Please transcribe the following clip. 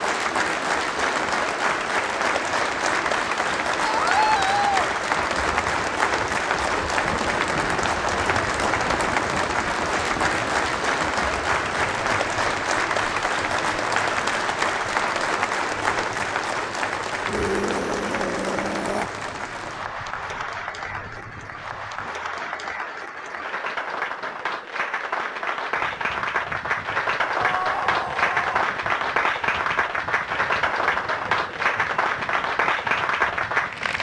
(no speech)